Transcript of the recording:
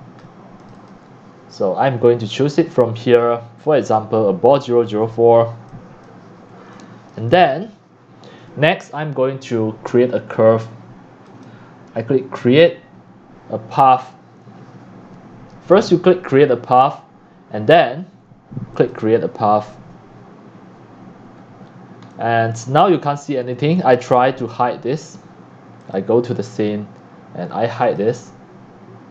So I'm going to choose it from here, for example, a ball 004. And then, next I'm going to create a curve. I click create a path. First you click create a path, and then click create a path. And now you can't see anything. I try to hide this. I go to the scene and I hide this.